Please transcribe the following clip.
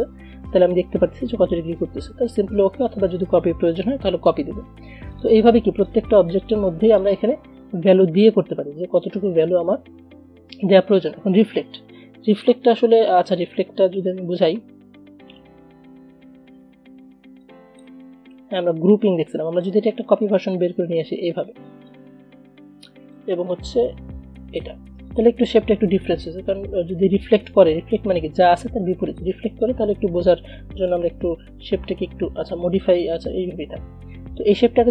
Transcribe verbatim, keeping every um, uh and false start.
তাহলে আমি দেখতে পাচ্ছি যে কত ডিগ্রি করতেছে। তাহলে সিম্পলি ওকে, অথবা যদি কপি প্রয়োজন হয় তাহলে কপি দেবো। তো এইভাবে কি প্রত্যেকটা অবজেক্টের মধ্যেই আমরা এখানে ভ্যালু দিয়ে করতে পারি যে কতটুকু ভ্যালু আমার দেওয়া প্রয়োজন। এখন রিফ্লেক্ট রিফ্লেক্টটা আসলে আচ্ছা রিফ্লেক্টটা যদি আমি বুঝাই, আমরা গ্রুপিং দেখছিলাম, আমরা যদি এটা একটা কপি ভার্সন বের করে নিয়ে আসি এইভাবে, এবং হচ্ছে এটা, তাহলে একটু শেপটা একটু ডিফারেন্স হয়েছে। কারণ যদি রিফ্লেক্ট করে, রিফ্লেক্ট মানে কি যা আছে তার বিপরীত রিফ্লেক্ট করে, তাহলে একটু বোঝার জন্য আমরা একটু শেপটাকে একটু আচ্ছা মডিফাই আচ্ছা এইভাবেই থাক। তো এই শেপটাকে